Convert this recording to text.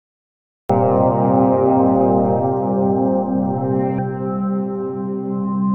(no speech)